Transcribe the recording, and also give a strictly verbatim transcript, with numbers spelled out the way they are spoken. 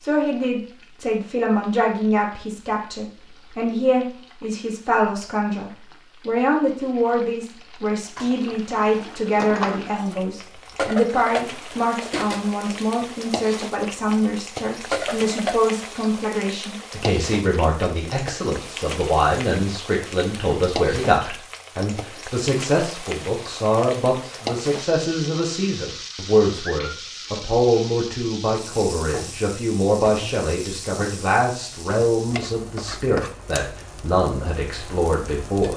So he did, said Philemon, dragging up his capture, and here is his fellow scoundrel. Whereon the two worthies were speedily tied together by the elbows, and the party marched on once more in search of Alexander's thirst in the supposed conflagration. Casey remarked on the excellence of the wine, and Strickland told us where he got it. And the successful books are but the successes of a season. Wordsworth, a poem or two by Coleridge, a few more by Shelley, discovered vast realms of the spirit that none had explored before.